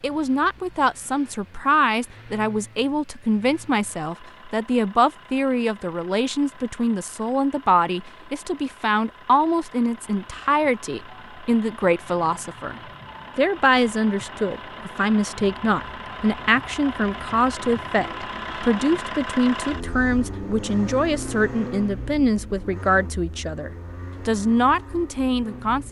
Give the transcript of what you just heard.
It was not without some surprise that I was able to convince myself that the above theory of the relations between the soul and the body is to be found almost in its entirety in the great philosopher. Thereby is understood, if I mistake not, an action from cause to effect, produced between two terms which enjoy a certain independence with regard to each other, does not contain the